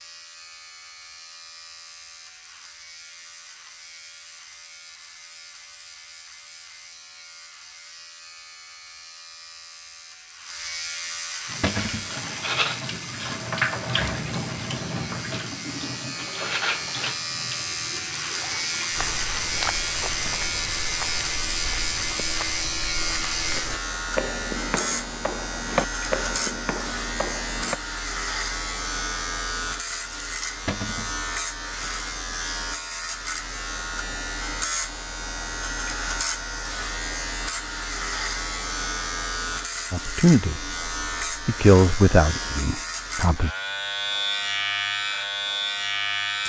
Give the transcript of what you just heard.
Opportunity. He kills without eating.